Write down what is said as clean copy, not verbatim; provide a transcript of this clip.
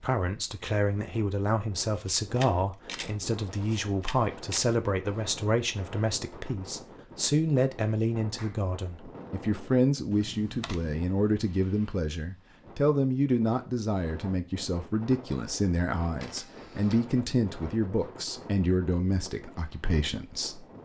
parents declaring that he would allow himself a cigar instead of the usual pipe to celebrate the restoration of domestic peace, soon led Emmeline into the garden. If your friends wish you to play in order to give them pleasure, tell them you do not desire to make yourself ridiculous in their eyes, and be content with your books and your domestic occupations.